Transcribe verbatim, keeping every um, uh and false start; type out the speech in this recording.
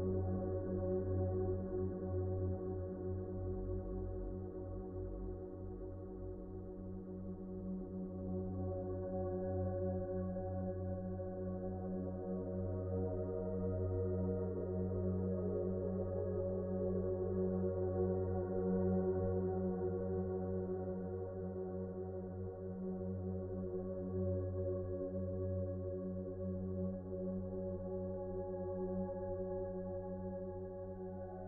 (no speech)